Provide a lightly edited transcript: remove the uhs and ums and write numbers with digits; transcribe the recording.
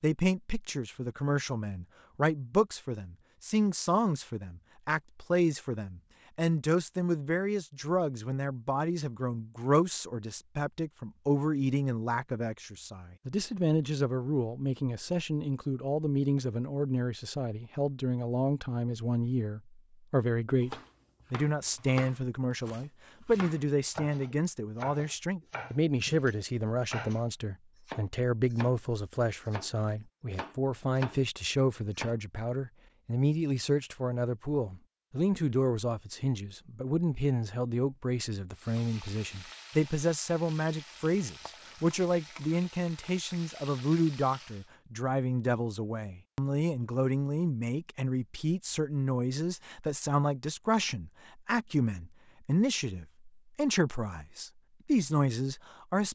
They paint pictures for the commercial men, write books for them, sing songs for them, act plays for them, and dose them with various drugs when their bodies have grown gross or dyspeptic from overeating and lack of exercise. The disadvantages of a rule making a session include all the meetings of an ordinary society held during a long time as 1 year are very great. They do not stand for the commercial life, but neither do they stand against it with all their strength. It made me shiver to see them rush at the monster and tear big mouthfuls of flesh from its side. We had 4 fine fish to show for the charge of powder, and immediately searched for another pool. The lean-to door was off its hinges, but wooden pins held the oak braces of the frame in position. They possessed several magic phrases, which are like the incantations of a voodoo doctor driving devils away. And gloatingly make and repeat certain noises that sound like discretion, acumen, initiative, enterprise. These noises are